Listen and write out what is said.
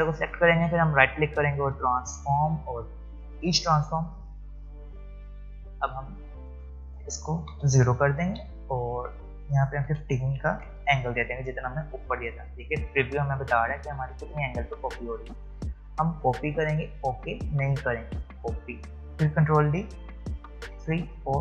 को सेलेक्ट करेंगे, फिर हम राइट क्लिक करेंगे और ट्रांसफॉर्म और ईच ट्रांसफॉर्म। अब हम इसको 0 कर देंगे और यहाँ पे हम 15 का एंगल दे देंगे जितना हमने ऊपर दिया था। ठीक है, प्रीव्यू हमें बता रहा है कि हमारी कितनी एंगल पे कॉपी हो रही है। हम कॉपी करेंगे, ओके नहीं करेंगे, कॉपी, फिर कंट्रोल D 3 4